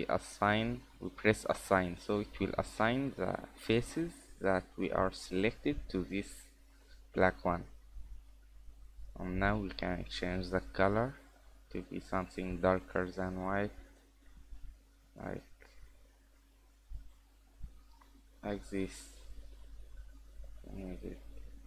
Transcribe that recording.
assign, we press assign, so it will assign the faces that we are selected to this black one. And now we can change the color to be something darker than white, like this.